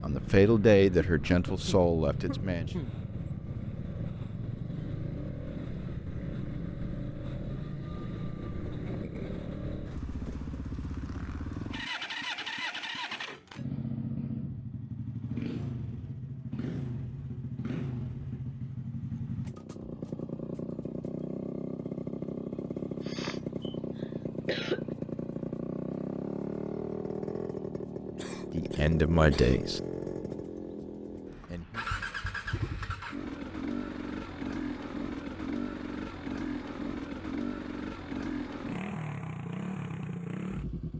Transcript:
on the fatal day that her gentle soul left its mansion. The end of my days.